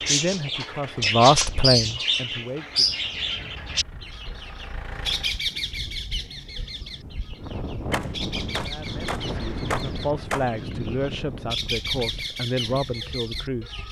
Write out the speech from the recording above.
We then had to cross a vast plain and to wait for the false flags to lure ships out of their course and then rob and kill the crew.